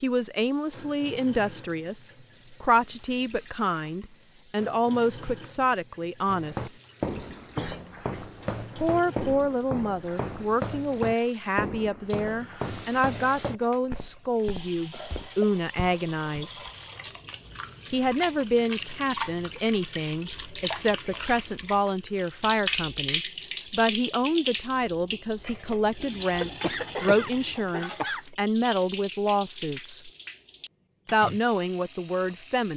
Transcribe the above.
He was aimlessly industrious, crotchety but kind, and almost quixotically honest. Poor little mother, working away happy up there, and I've got to go and scold you, Una agonized. He had never been captain of anything except the Crescent Volunteer Fire Company, but he owned the title because he collected rents, wrote insurance, and meddled with lawsuits. Without knowing what the word feminine